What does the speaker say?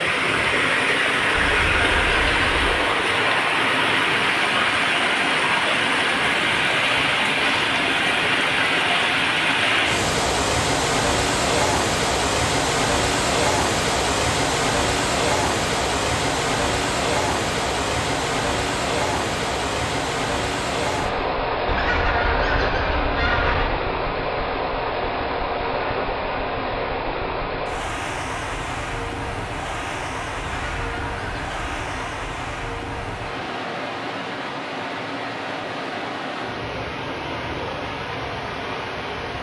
(no speech)